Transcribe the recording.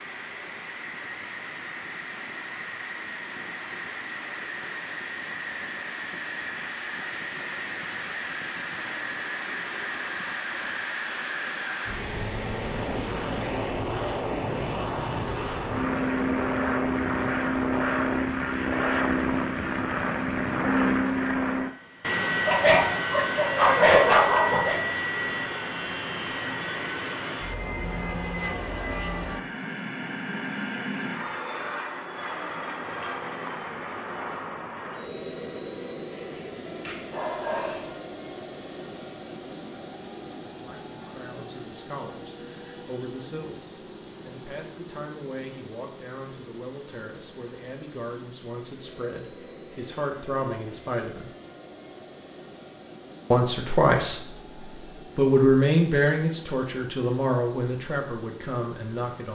Rising crowds of the scholars over the sills. And to pass the time away, he walked down to the level terrace where the Abbey gardens once had spread, his heart throbbing in spite of him. Once or twice, but would remain bearing its torture till the morrow when the trapper would come and knock it